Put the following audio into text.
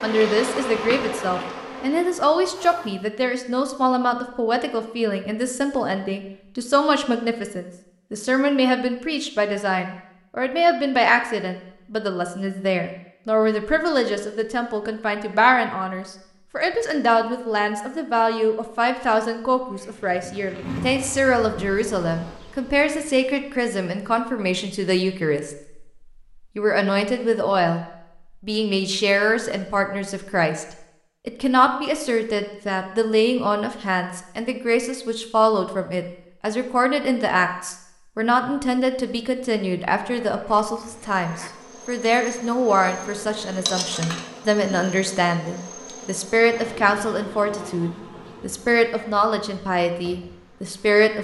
Under this is the grave itself, and it has always struck me that there is no small amount of poetical feeling in this simple ending to so much magnificence. The sermon may have been preached by design, or it may have been by accident, but the lesson is there. Nor were the privileges of the temple confined to barren honors, for it was endowed with lands of the value of 5,000 kokus of rice yearly. Saint Cyril of Jerusalem compares the sacred chrism and confirmation to the Eucharist. You were anointed with oil, being made sharers and partners of Christ. It cannot be asserted that the laying on of hands and the graces which followed from it, as recorded in the Acts, were not intended to be continued after the apostles' times, for there is no warrant for such an assumption. Them in understanding, the spirit of counsel and fortitude, the spirit of knowledge and piety, the spirit of